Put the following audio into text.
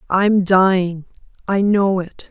I'm dying. I know it.